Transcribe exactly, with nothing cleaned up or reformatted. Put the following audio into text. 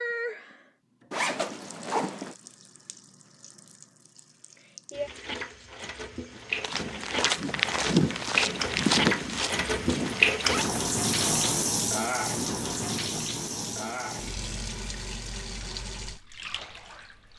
Yeah. Ah. Ah.